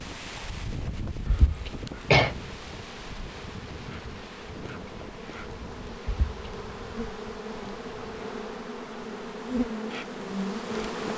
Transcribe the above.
(no speech)